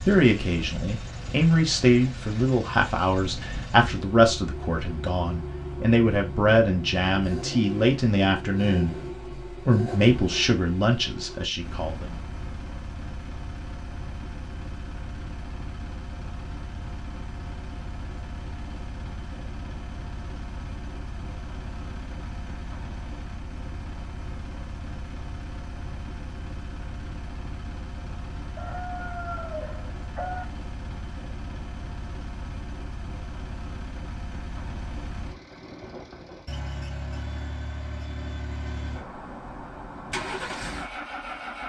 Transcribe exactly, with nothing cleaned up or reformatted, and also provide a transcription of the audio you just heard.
Very occasionally, Amory stayed for little half hours after the rest of the court had gone, and they would have bread and jam and tea late in the afternoon, or maple sugar lunches, as she called them.